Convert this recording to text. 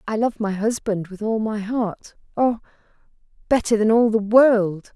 I love my husband with all my heart. Oh, better than all the world.